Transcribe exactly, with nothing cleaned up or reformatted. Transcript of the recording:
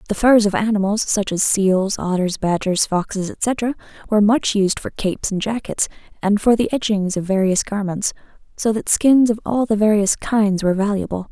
The furs of animals such as seals, otters, badgers, foxes, et cetera were much used for capes and jackets, and for the edgings of various garments, so that skins of all the various kinds were valuable.